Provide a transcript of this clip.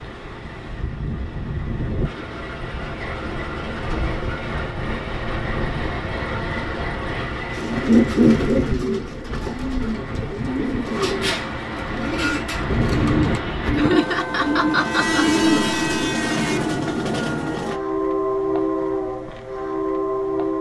(no speech)